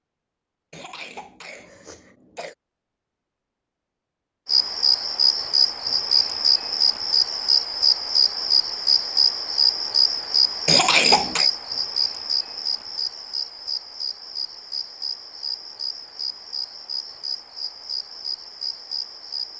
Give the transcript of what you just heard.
(no speech)